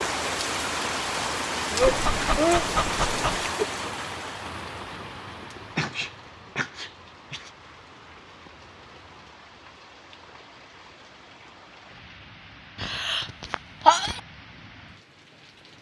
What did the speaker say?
(no speech)